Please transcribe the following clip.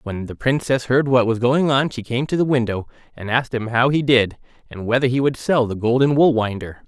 When the princess heard what was going on, she came to the window and asked him how he did, and whether he would sell the golden wool winder.